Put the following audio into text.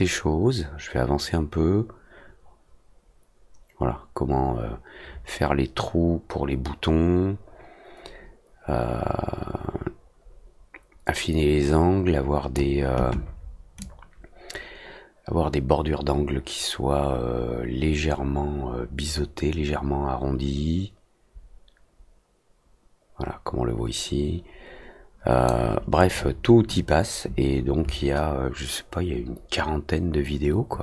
des choses. Je vais avancer un peu. Voilà, comment faire les trous pour les boutons, affiner les angles, avoir des bordures d'angles qui soient légèrement biseautées, légèrement arrondies. Voilà, comme on le voit ici. Bref, tout y passe, et donc il y a, je sais pas, il y a une quarantaine de vidéos, quoi.